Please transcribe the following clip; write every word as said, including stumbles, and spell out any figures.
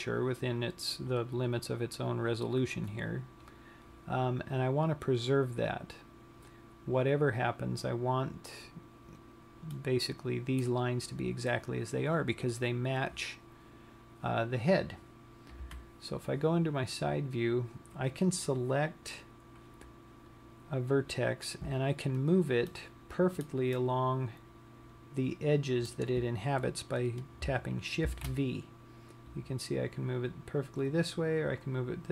within its the limits of its own resolution here, um, and I want to preserve that. Whatever happens, I want basically these lines to be exactly as they are because they match uh, the head. So if I go into my side view, I can select a vertex and I can move it perfectly along the edges that it inhabits by tapping Shift V. You can see I can move it perfectly this way, or I can move it